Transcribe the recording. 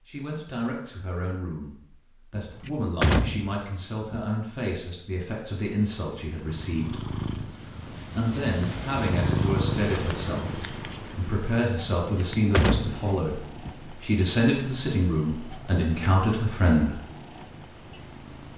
She went direct to her own room, that, womanlike, she might consult her own face as to the effects of the insult she had received; and then, having, as it were, steadied herself, and prepared herself for the scene that was to follow, she descended to the sitting room and encountered her friend.